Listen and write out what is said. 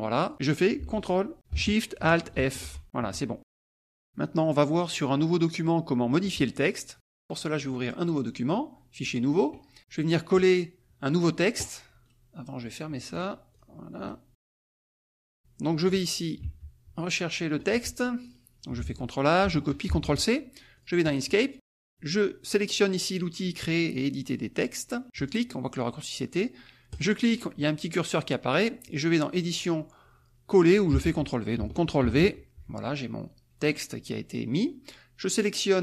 Voilà, je fais CTRL, SHIFT, ALT, F. Voilà, c'est bon. Maintenant, on va voir sur un nouveau document comment modifier le texte. Pour cela, je vais ouvrir un nouveau document, fichier nouveau. Je vais venir coller un nouveau texte. Avant, je vais fermer ça. Voilà. Donc, je vais ici rechercher le texte. Donc, je fais CTRL A, je copie, CTRL C. Je vais dans Inkscape. Je sélectionne ici l'outil créer et éditer des textes. Je clique, on voit que le raccourci c'était. Je clique, il y a un petit curseur qui apparaît. Et je vais dans édition, coller, où je fais CTRL V. Donc CTRL V, voilà, j'ai mon texte qui a été mis. Je sélectionne